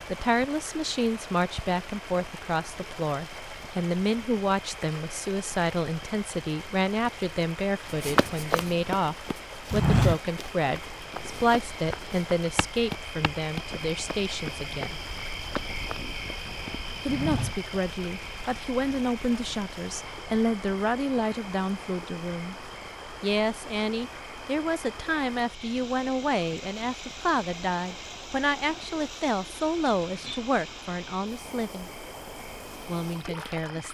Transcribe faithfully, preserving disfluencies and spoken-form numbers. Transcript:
The tireless machines marched back and forth across the floor, and the men who watched them with suicidal intensity ran after them barefooted when they made off with a broken thread, spliced it, and then escaped from them to their stations again. He did not speak readily, but he went and opened the shutters and let the ruddy light of dawn flood the room. "Yes, Annie, there was a time after you went away and after Father died when I actually fell so low as to work for an honest living." Wilmington carelessly